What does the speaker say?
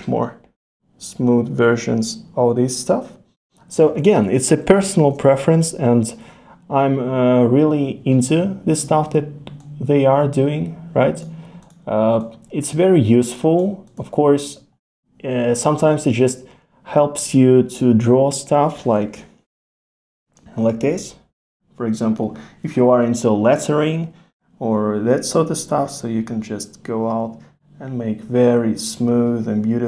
more smooth versions of this stuff. So again, it's a personal preference, and I'm really into this stuff that they are doing, right? It's very useful, of course. Sometimes it just helps you to draw stuff like this. For example, if you are into lettering or that sort of stuff, so you can just go out and make very smooth and beautiful